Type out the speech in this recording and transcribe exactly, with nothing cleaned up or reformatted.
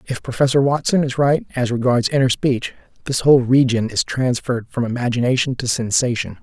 If Professor Watson is right as regards inner speech, this whole region is transferred from imagination to sensation.